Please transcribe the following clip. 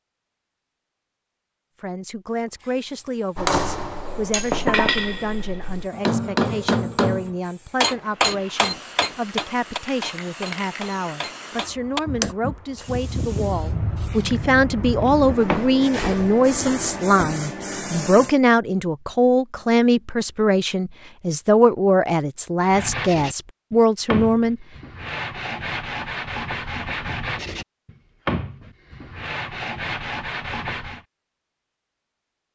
Friends who glance graciously over this was ever shut up in a dungeon under expectation of bearing the unpleasant operation of decapitation within half an hour. But Sir Norman groped his way to the wall, which he found to be all over green and noisome slime, and broken out into a cold, clammy perspiration as though it were at its last gasp. Whirled Sir Norman.